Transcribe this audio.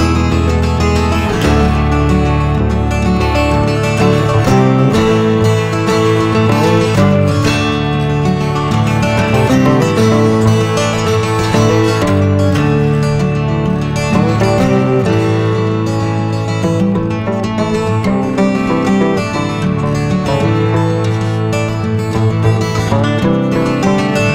(no speech)